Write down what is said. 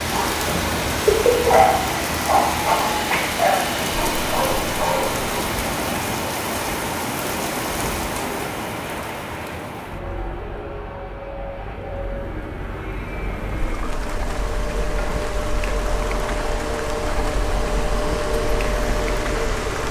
(no speech)